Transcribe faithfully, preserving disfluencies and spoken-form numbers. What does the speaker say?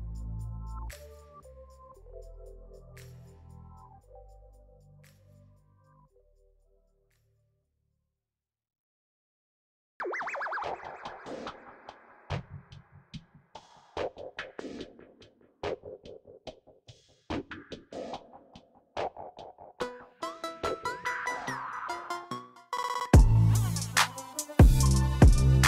(no speech)